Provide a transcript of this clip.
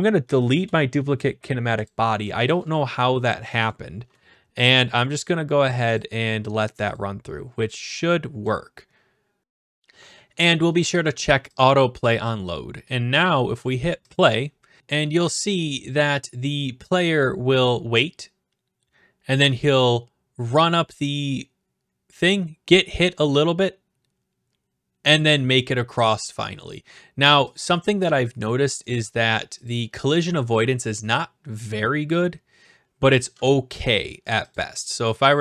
I'm going to delete my duplicate kinematic body. I don't know how that happened. And I'm just going to go ahead and let that run through, which should work. And we'll be sure to check autoplay on load. And now if we hit play, and you'll see that the player will wait, and then he'll run up the thing, get hit a little bit, and then make it across finally. Now, something that I've noticed is that the collision avoidance is not very good, but it's okay at best. So if I were